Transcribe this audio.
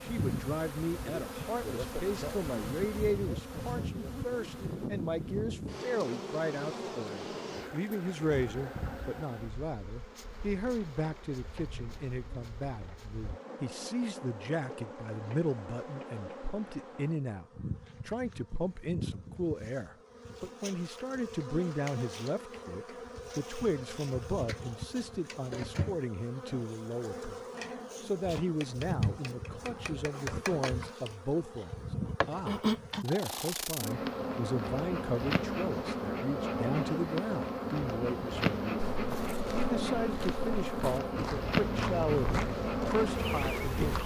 She would drive me at a heartless pace till my radiator was parched with thirst and my gears fairly cried out for it. Leaving his razor, but not his lather, he hurried back to the kitchen in a combative mood. He seized the jacket by the middle button and pumped it in and out, trying to pump in some cool air. But when he started to bring down his left foot, the twigs from above insisted on escorting him to the lower perch, so that he was now in the clutches of the thorns of both walls. There, close by, was a vine-covered trellis that reached down to the ground. Being was he decided to finish off with a quick shower, first hot and then